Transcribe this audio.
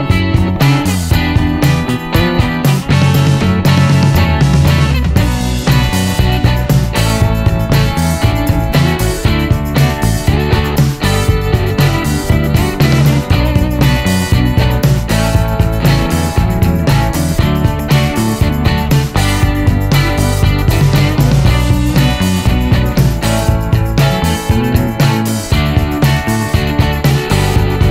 (no speech)